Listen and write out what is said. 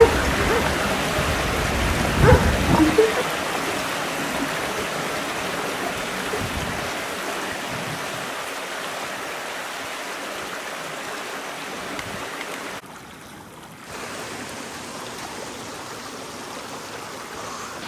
(no speech)